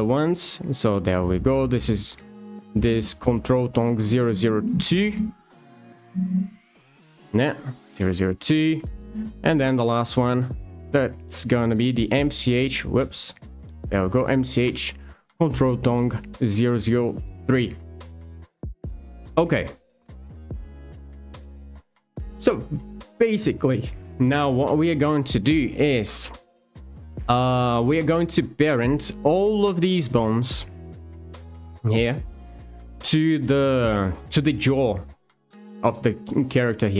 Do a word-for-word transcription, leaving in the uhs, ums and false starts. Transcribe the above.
ones. So there we go. This is this control tank zero zero two. Yeah, zero zero two. And then the last one, that's gonna be the M C H. Whoops. There we go. M C H control tank zero zero three. Okay. So basically, now what we are going to do is uh, we are going to parent all of these bones here to the to the jaw of the character here.